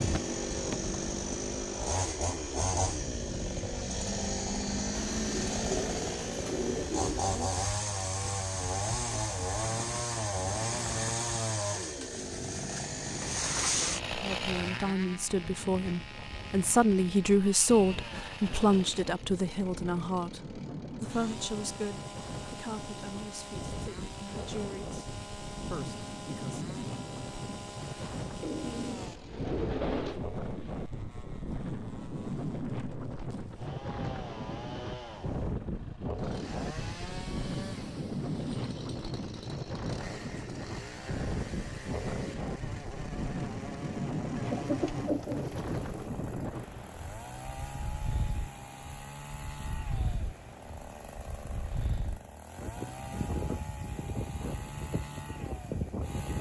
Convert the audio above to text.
Diamond stood before him, and suddenly he drew his sword and plunged it up to the hilt in her heart. The furniture was good, the carpet under his feet thick and luxurious. First, because